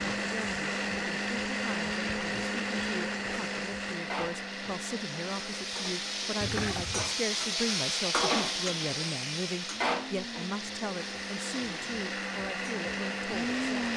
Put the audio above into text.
while sitting here opposite to you, but I believe I could scarcely bring myself to speak to any other man living. Yet I must tell it, and soon too, or I fear it won't told itself.